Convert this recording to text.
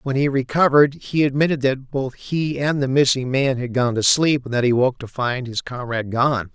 When he recovered, he admitted that both he and the missing man had gone to sleep and that he woke to find his comrade gone.